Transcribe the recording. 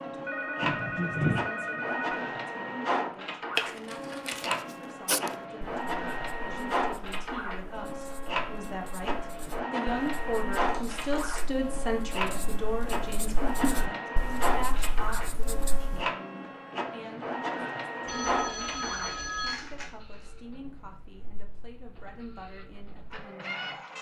Who still stood sentry at the door of Jane's apartment, dashed off to the refreshment room, and handed a cup of steaming coffee and a plate of bread and butter in at the window.